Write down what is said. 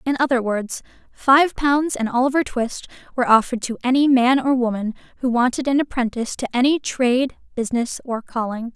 In other words, £5 and Oliver Twist were offered to any man or woman who wanted an apprentice to any trade, business, or calling.